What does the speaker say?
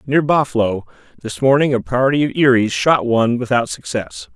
Near Buffalo, this morning a party of Eries shot one without success.